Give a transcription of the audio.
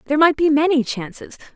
There might be many chances,